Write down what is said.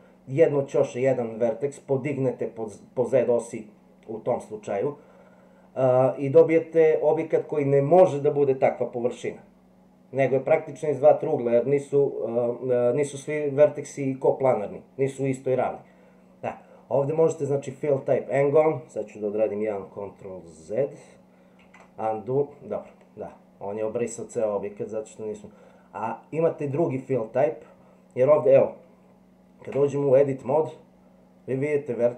jednu ćoša, jedan vertex, podignete po z osi u tom slučaju i dobijete objekat koji ne može da bude takva površina, nego je praktično iz dva trugla, jer nisu svi verteksi koplanarni, nisu isto i ravni. Ovde možete, znači, fill type angle, sad ću da odradim jedan Ctrl-Z, undo, dobro, da, on je obrisao ceo objekat, zato što nismo, a imate drugi fill type, jer ovde, evo, kad dođemo u edit mod, vi vidite